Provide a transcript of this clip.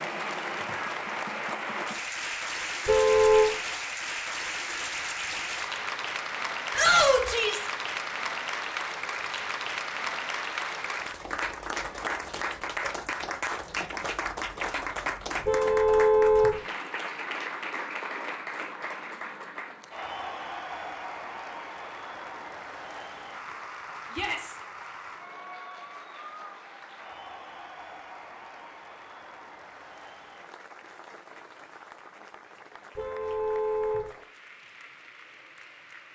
Yes.